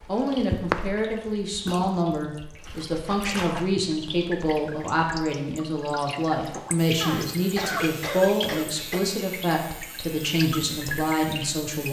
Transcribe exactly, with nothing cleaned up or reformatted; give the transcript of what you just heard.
Only in a comparatively small number is the function of reason capable of operating as a law of life. Information is needed to give full and explicit effect to the changes implied in social law.